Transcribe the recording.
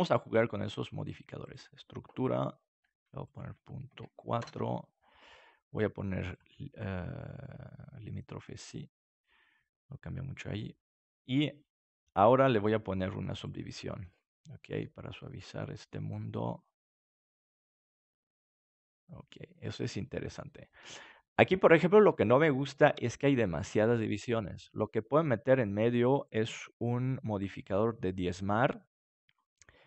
a jugar con esos modificadores. Estructura, voy a poner .4, voy a poner limítrofe sí, no cambia mucho ahí. Y ahora le voy a poner una subdivisión, ok, para suavizar este mundo. Ok, eso es interesante. Aquí, por ejemplo, lo que no me gusta es que hay demasiadas divisiones. Lo que pueden meter en medio es un modificador de diezmar,